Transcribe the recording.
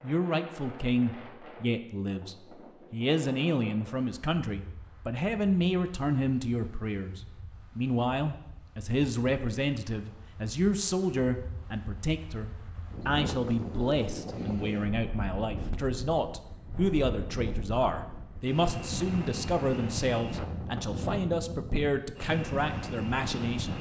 Your rightful king yet lives. He is an alien from his country, but heaven may return him to your prayers. Meanwhile, as his representative, as your soldier and protector, I shall be blessed in wearing out my life. Matters not who the other traitors are. They must soon discover themselves, and shall find us prepared to counteract their machinations.